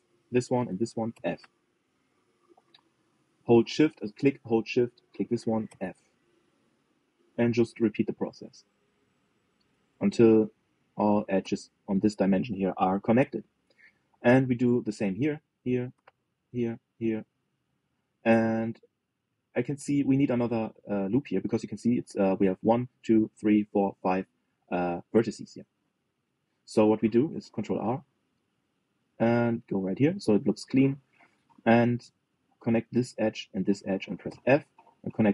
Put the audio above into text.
this one and this one, F. Hold Shift, click, hold Shift, click this one, F. And just repeat the process until all edges on this dimension here are connected. And we do the same here, here, here, here. And I can see we need another loop here, because you can see it's we have 1, 2, 3, 4, 5 vertices here. So what we do is Control R and go right here, so it looks clean, and connect this edge and press F and connect